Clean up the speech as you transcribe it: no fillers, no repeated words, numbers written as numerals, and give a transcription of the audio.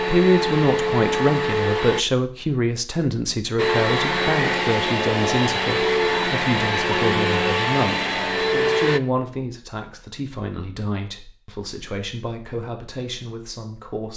Periods were not quite regular, but show a curious tendency to recur at about 30 days interval, a few days before the end of every month. It was during one of these attacks that he finally died. Situation by cohabitation with some coarse